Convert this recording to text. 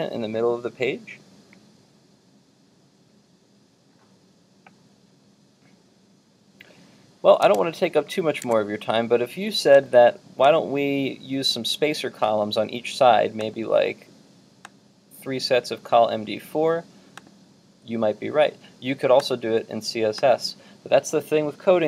in the middle of the page. Well, I don't want to take up too much more of your time, but if you said that, why don't we use some spacer columns on each side, maybe like 3 sets of col MD4, you might be right. You could also do it in CSS. But that's the thing with coding.